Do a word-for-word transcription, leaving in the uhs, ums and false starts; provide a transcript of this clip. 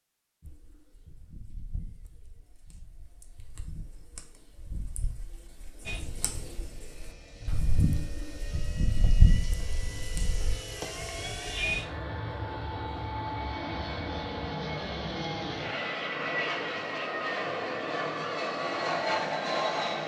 (no speech)